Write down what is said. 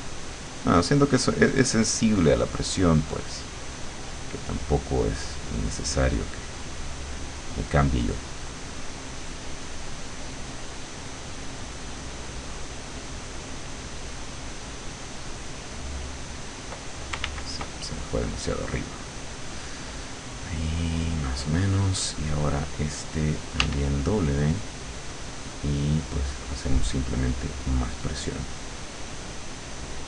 Siendo que eso es sensible a la presión, pues, que tampoco es necesario que me cambie yo. Se me fue demasiado arriba. Ahí más o menos. Y ahora también W. Y pues hacemos simplemente más presión.